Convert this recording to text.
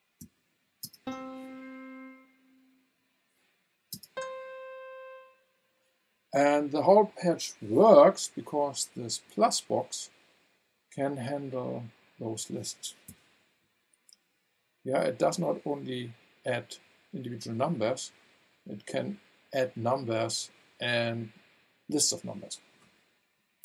And the whole patch works because this plus box can handle those lists. Yeah, it does not only add individual numbers, it can add numbers and lists of numbers.